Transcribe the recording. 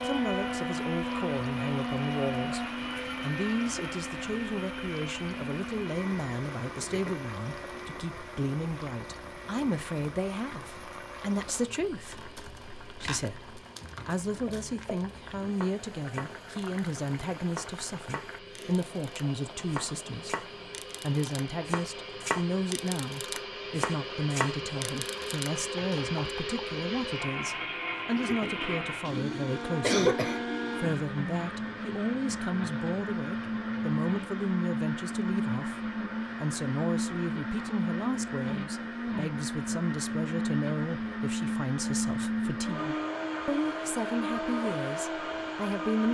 Some relics of his old calling hang upon the walls, and these it is the chosen recreation of a little lame man about the stable ground to keep gleaming bright. I'm afraid they have, and that's the truth, she said, as little does he think how near together he and his antagonist have suffered in the fortunes of two sisters, and his antagonist, who knows it now, is not the man to tell him. For Lester is not particular what it is, and does not appear to follow it very closely. Further than that, he always comes bored awake the moment Volumnia ventures to leave off, and Sir Norrisley, repeating her last words, begs with some displeasure to know if she finds herself fatigued. For 7 happy years, I have been the